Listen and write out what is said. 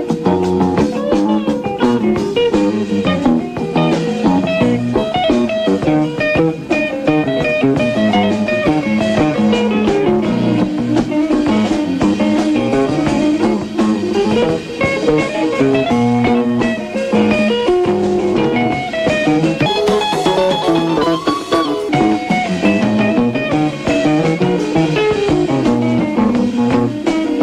(no speech)